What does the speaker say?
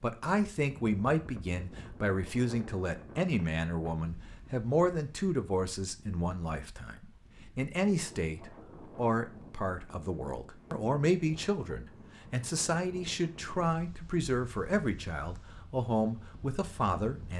But I think we might begin by refusing to let any man or woman have more than 2 divorces in one lifetime, in any state or part of the world, or maybe children. And society should try to preserve for every child a home with a father and